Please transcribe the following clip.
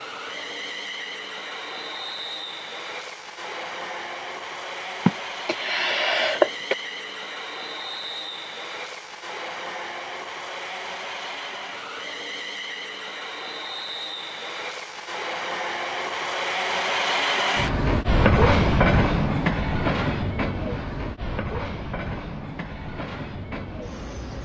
(no speech)